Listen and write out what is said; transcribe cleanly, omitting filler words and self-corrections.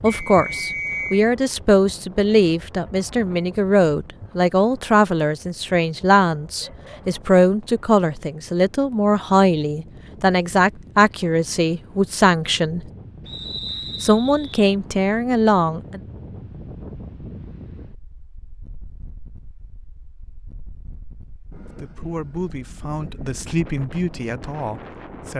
Of course, we are disposed to believe that Mr. Minnigerode, like all travellers in strange lands, is prone to colour things a little more highly than exact accuracy would sanction. Someone came tearing along and the poor bully found the Sleeping Beauty at all, said